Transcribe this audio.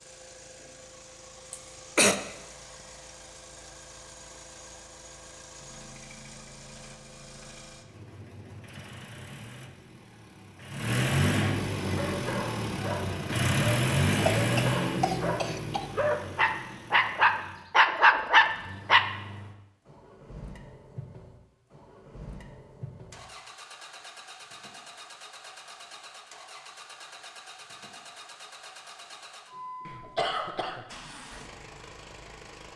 (no speech)